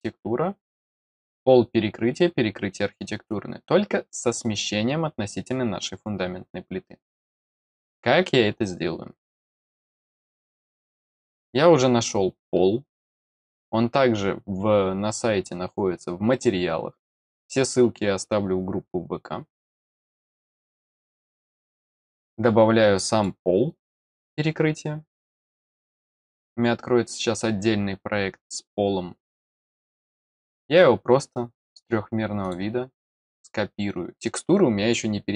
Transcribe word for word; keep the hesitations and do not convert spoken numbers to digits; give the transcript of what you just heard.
архитектура, пол перекрытия, перекрытие архитектурное, только со смещением относительно нашей фундаментной плиты. Как я это сделаю? Я уже нашел пол. Он также в, на сайте находится в материалах. Все ссылки я оставлю в группу вэ ка. Добавляю сам пол перекрытия. У меня откроется сейчас отдельный проект с полом. Я его просто с трехмерного вида скопирую. Текстуры у меня еще не перекрыты.